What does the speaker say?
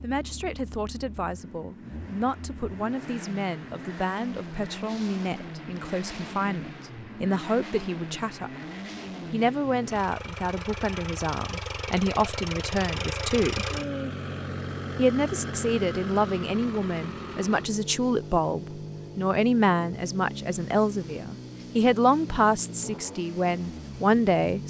The magistrate had thought it advisable not to put one of these men of the band of Patron Minette in close confinement, in the hope that he would chatter. He never went out without a book under his arm, and he often returned with 2. He had never succeeded in loving any woman as much as a tulip bulb, nor any man as much as an Elzevir. He had long passed 60 when, one day,